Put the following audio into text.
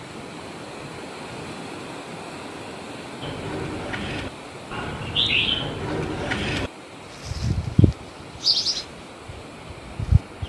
(no speech)